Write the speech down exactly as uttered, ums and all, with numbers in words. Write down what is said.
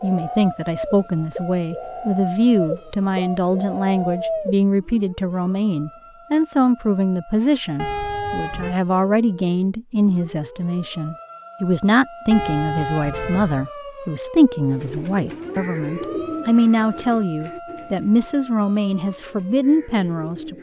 You may think that I spoke in this way with a view to my indulgent language being repeated to Romayne, and so improving the position which I have already gained in his estimation. He was not thinking of his wife's mother. He was thinking of his wife. Government. I may now tell you that Missus Romayne has forbidden Penrose to